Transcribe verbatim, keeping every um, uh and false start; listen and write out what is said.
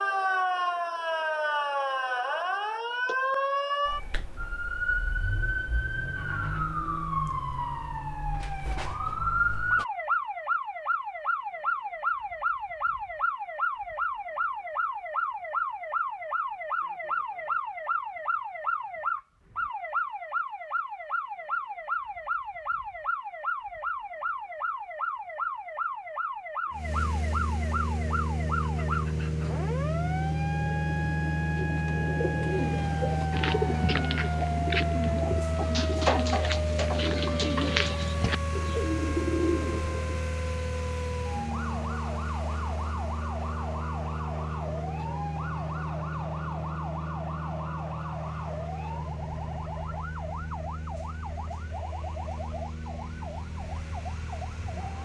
(no speech)